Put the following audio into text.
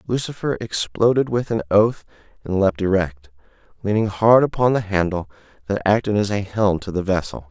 Lucifer exploded with an oath and leapt erect, leaning hard upon the handle that acted as a helm to the vessel.